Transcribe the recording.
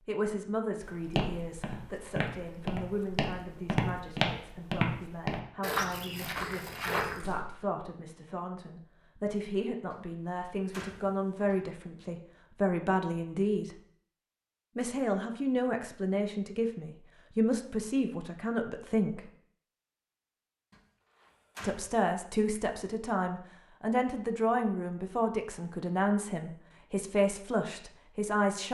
It was his mother's greedy ears that sucked in from the womenkind of these magistrates and wealthy men how highly Mr. Whitfield was that thought of Mr. Thornton, that if he had not been there, things would have gone on very differently, very badly indeed. Miss Hale, have you no explanation to give me? You must perceive what I cannot but think. Upstairs, 2 steps at a time, and entered the drawing-room before Dixon could announce him, his face flushed, his eyes